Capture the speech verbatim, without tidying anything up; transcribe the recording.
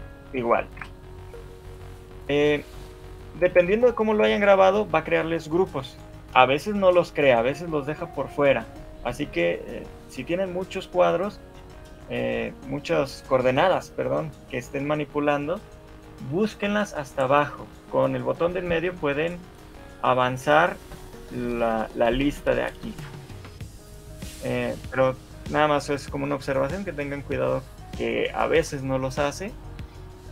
igual. Eh, dependiendo de cómo lo hayan grabado, va a crearles grupos. A veces no los crea, a veces los deja por fuera. Así que eh, si tienen muchos cuadros, eh, muchas coordenadas, perdón, que estén manipulando, búsquenlas hasta abajo. Con el botón de en medio pueden avanzar la, la lista de aquí. Eh, pero nada más es como una observación, que tengan cuidado que a veces no los hace.